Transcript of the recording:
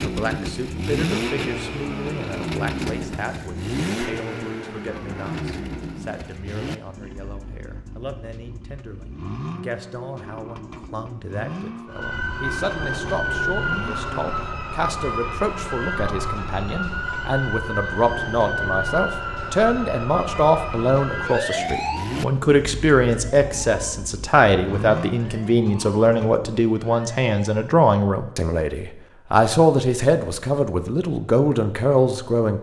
A black suit fitted her figure smoothly, and a black lace hat with pale blue forget-me-nots sat demurely on her yellow hair. I loved Nanine tenderly. Gaston, how one clung to that good fellow. He suddenly stopped short in his talk, cast a reproachful look at his companion, and with an abrupt nod to myself, turned and marched off alone across the street. One could experience excess in satiety without the inconvenience of learning what to do with one's hands in a drawing room. Lady, I saw that his head was covered with little golden curls growing